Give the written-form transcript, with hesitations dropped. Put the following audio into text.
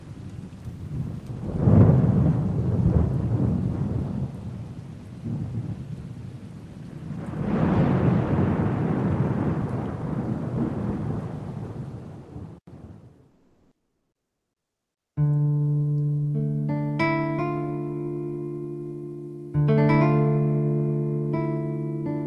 (no speech)